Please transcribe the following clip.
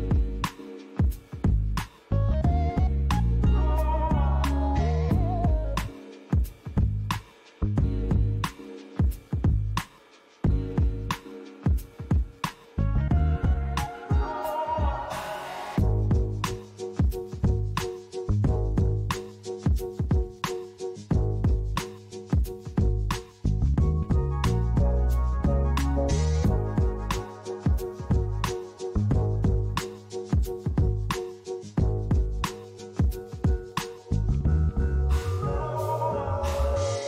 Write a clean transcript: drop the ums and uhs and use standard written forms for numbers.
(no speech)